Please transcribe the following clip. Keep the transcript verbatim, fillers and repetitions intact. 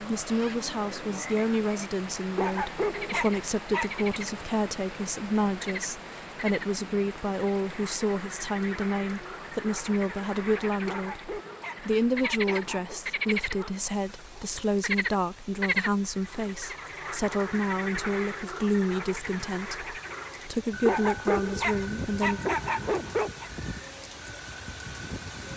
Mister Milburgh's house was the only residence in the road, if one excepted the quarters of caretakers and managers, and it was agreed by all who saw his tiny domain that Mister Milburgh had a good landlord. The individual addressed lifted his head, disclosing a dark and rather handsome face, settled now into a look of gloomy discontent, took a good look round his room, and then